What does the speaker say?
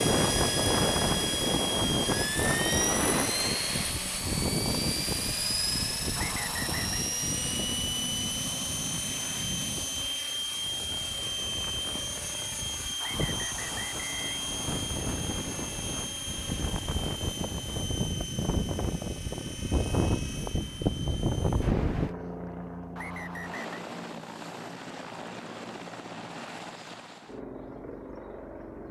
(no speech)